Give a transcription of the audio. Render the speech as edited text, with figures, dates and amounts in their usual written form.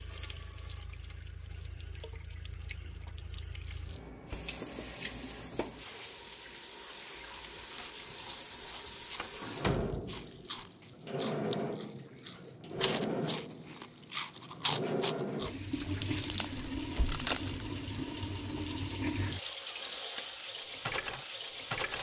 (no speech)